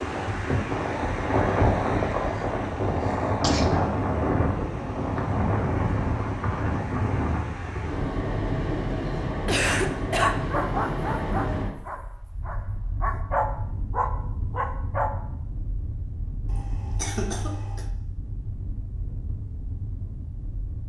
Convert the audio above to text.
(no speech)